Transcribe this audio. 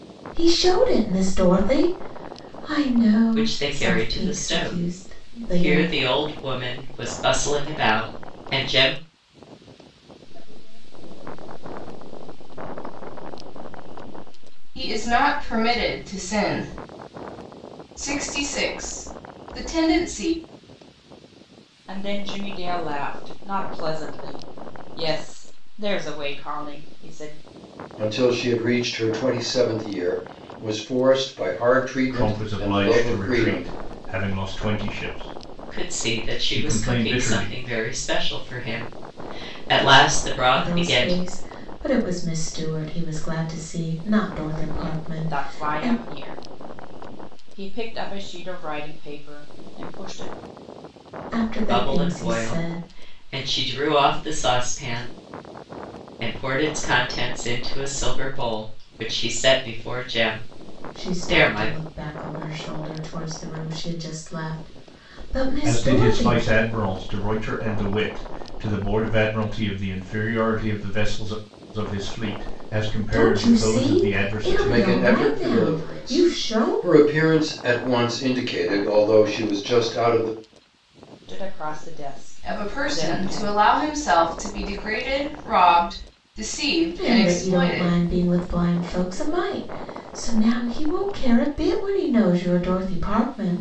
He showed it, Miss Dorothy. I know. Which they carried to the stove. Here the old woman was bustling about, and Jem He is not permitted to sin. 66. The tendency. And then Jimmie Dale laughed, not pleasantly. Yes, there's a way, Carly, he said. Until she had reached her 27th year, was forced by hard treatment and love of freedom, having lost 20 ships. Could see that she was cooking something very special for him. At last the broth began. But it was Miss Stewart he was glad to see, not Northern Parkman. That's why I'm here. He picked up a sheet of writing paper and pushed it. After that things he said, and she drew off the saucepan and poured its contents into a silver bowl, which she set before Jem. She started to look back over her shoulder towards the room she had just left. But Miss As did his Vice Admirals, De Ruyter and De Witt, to the Board of Admiralty of the inferiority of the vessels of his fleet, as compared to those of the adversary. To make an effort for deliverance. You've shown. Her appearance at once indicated, although she was just out of the across the desk of a person to allow himself to be degraded, robbed, deceived, and exploited. You don't mind being with blind folks, I might. So now he won't care a bit when he knows you're Dorothy Parkman.